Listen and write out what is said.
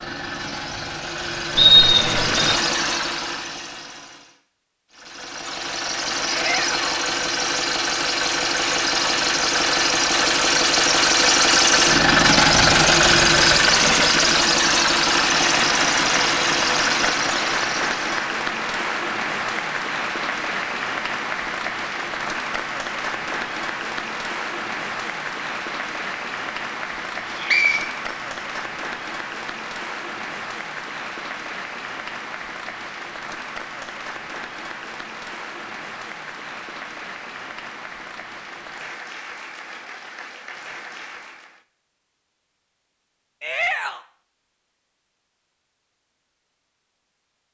(no speech)